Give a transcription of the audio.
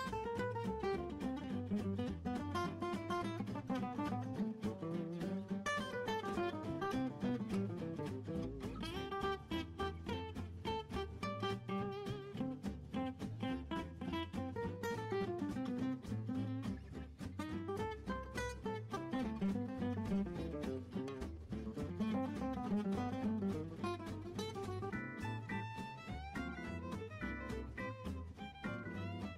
(no speech)